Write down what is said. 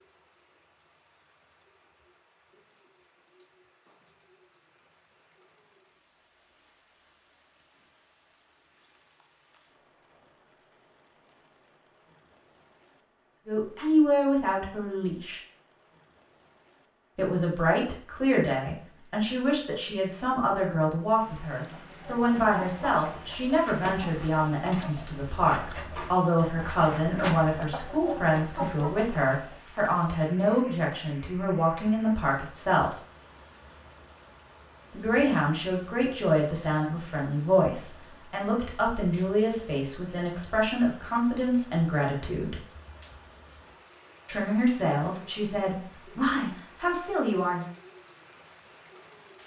Go anywhere without her leash. It was a bright, clear day, and she wished that she had some other girl to walk with her, for when by herself she never ventured beyond the entrance to the park, although if her cousin or one of her school friends could go with her, her aunt had no objection to her walking in the park itself. The greyhound showed great joy at the sound of a friendly voice, and looked up in Julia's face with an expression of confidence and gratitude. Trimming her sails, she said, "My, how silly you are!